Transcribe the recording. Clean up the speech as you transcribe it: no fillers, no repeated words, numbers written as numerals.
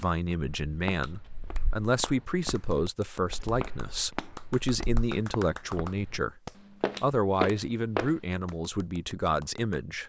divine image in man, unless we presuppose the first likeness, which is in the intellectual nature. Otherwise, even brute animals would be to God's image,